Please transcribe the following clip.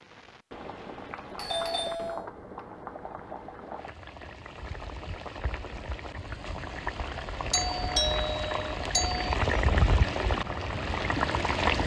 (no speech)